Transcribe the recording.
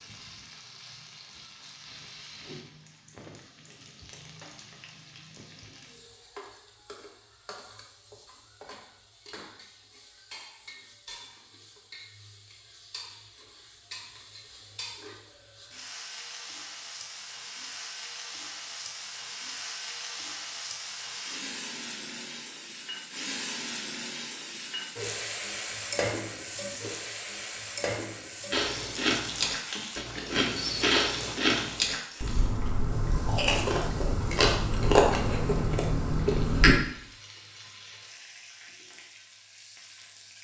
(no speech)